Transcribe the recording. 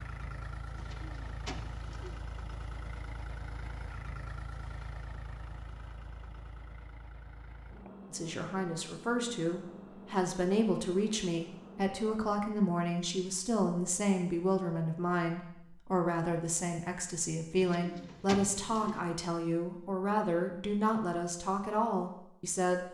As Your Highness refers to, has been able to reach me. At 2 o'clock in the morning, she was still in the same bewilderment of mind, or rather the same ecstasy of feeling. Let us talk, I tell you, or rather, do not let us talk at all, he said.